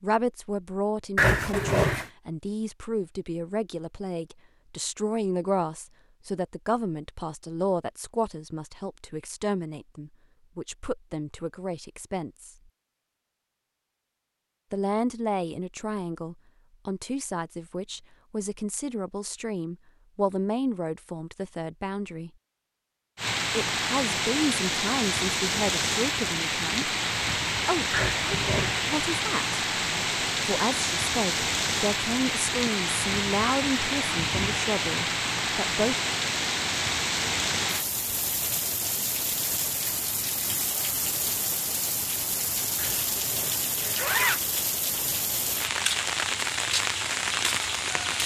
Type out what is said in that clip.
Rabbits were brought into the country, and these proved to be a regular plague, destroying the grass, so that the government passed a law that squatters must help to exterminate them, which put them to a great expense. The land lay in a triangle, on two sides of which was a considerable stream, while the main road formed the third boundary. "It has been some time since we heard a shriek of any kind. Oh, what is that?" For as she spoke, there came a scream so loud and piercing from the shrubbery that both